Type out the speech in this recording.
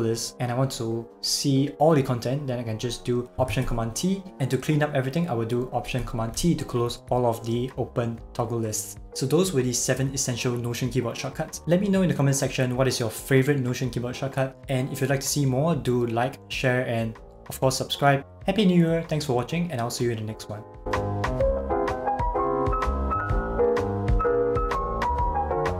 this and I want to see all the content, then I can just do Option Command T, and to clean up everything I will do Option Command T to close all of the open toggle lists. So those were the 7 essential Notion keyboard shortcuts. Let me know in the comment section what is your favorite Notion keyboard shortcut, and if you'd like to see more, do like, share, and of course subscribe. Happy New Year, thanks for watching, and I'll see you in the next one.